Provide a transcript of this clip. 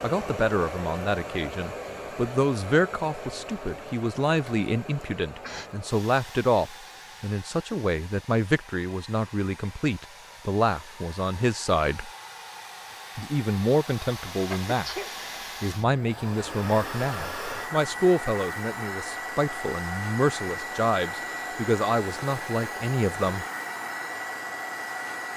I got the better of him on that occasion, but though Zverkov was stupid, he was lively and impudent, and so laughed it off, and in such a way that my victory was not really complete. The laugh was on his side. And even more contemptible than that is my making this remark now. My schoolfellows met me with spiteful and merciless jibes, because I was not like any of them.